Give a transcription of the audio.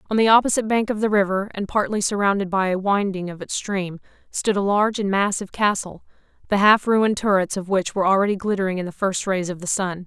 On the opposite bank of the river, and partly surrounded by a winding of its stream, stood a large and massive castle, the half-ruined turrets of which were already glittering in the first rays of the sun.